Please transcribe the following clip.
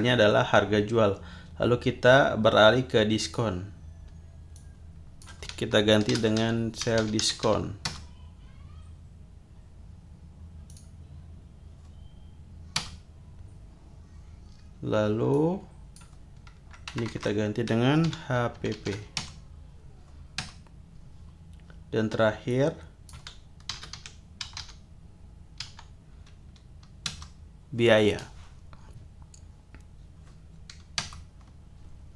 Ini adalah harga jual. Lalu kita beralih ke diskon. Kita ganti dengan sale diskon. Lalu ini kita ganti dengan HPP. Dan terakhir biaya.